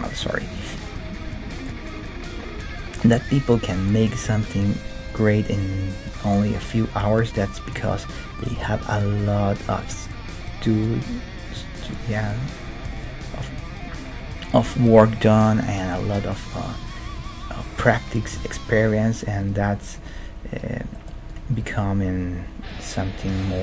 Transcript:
that people can make something great in only a few hours, that's because they have a lot of work done and a lot of practice experience, and that's becoming something more